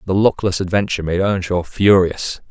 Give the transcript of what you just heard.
The luckless adventure made Earnshaw furious.